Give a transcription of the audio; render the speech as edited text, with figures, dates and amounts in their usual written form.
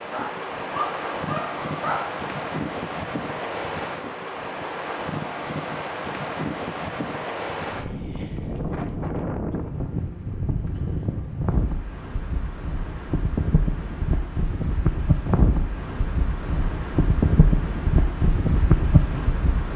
(no speech)